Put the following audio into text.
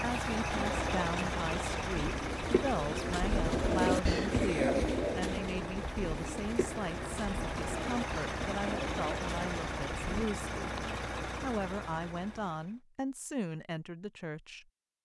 As we passed down High Street, the bells rang out loud and clear, and they made me feel the same slight sense of discomfort that I had felt when I looked at Saloon Street. However, I went on, and soon entered the church.